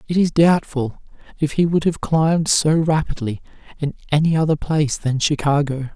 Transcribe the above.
It is doubtful if he would have climbed so rapidly in any other place than Chicago.